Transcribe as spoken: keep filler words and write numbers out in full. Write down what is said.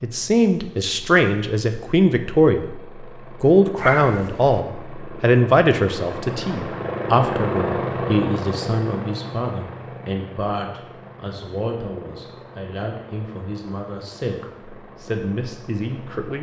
It seemed as strange as if Queen Victoria, gold crown and all, had invited herself to tea. After all, he is the son of his father, and bad as Walter was, I love him for his mother's sake, said Miss Izzie curtly.